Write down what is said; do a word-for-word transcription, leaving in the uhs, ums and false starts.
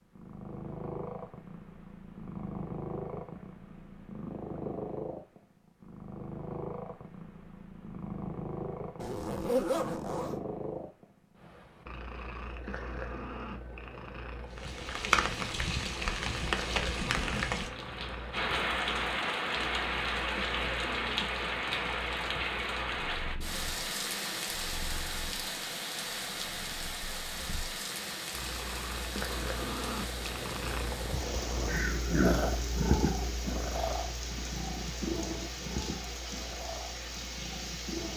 (no speech)